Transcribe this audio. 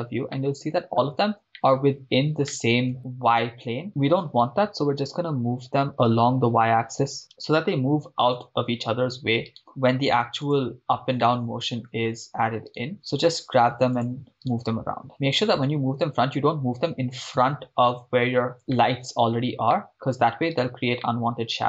view, and you'll see that all of them are within the same y plane. We don't want that, so we're just going to move them along the y-axis so that they move out of each other's way when the actual up and down motion is added in. So just grab them and move them around. Make sure that when you move them front, you don't move them in front of where your lights already are, because that way they'll create unwanted shadows.